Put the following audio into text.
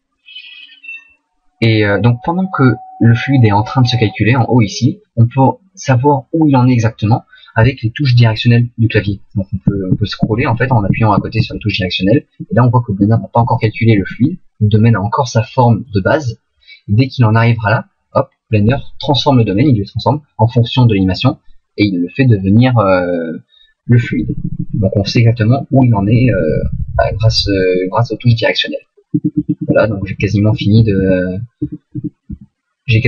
Et donc pendant que le fluide est en train de se calculer en haut ici, on peut savoir où il en est exactement avec les touches directionnelles du clavier. Donc on peut scroller en fait en appuyant à côté sur les touches directionnelles. Et là on voit que Blender n'a pas encore calculé le fluide, le domaine a encore sa forme de base. Et dès qu'il en arrivera là, hop, Blender transforme le domaine, il le transforme en fonction de l'animation et il le fait devenir le fluide. Donc on sait exactement où il en est grâce aux touches directionnelles. Voilà, donc j'ai quasiment fini de